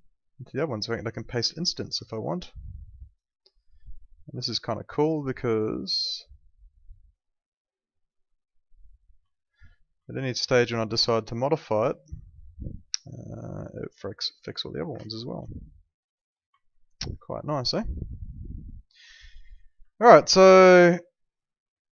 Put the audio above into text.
The other one's right, and I can paste instance if I want. And this is kind of cool because at any stage when I decide to modify it, it affects all the other ones as well. Quite nice, eh? Alright, so